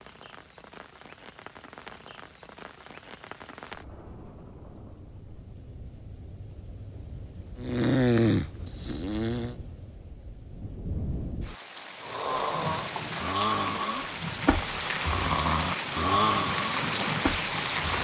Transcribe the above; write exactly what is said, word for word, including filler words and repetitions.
(no speech)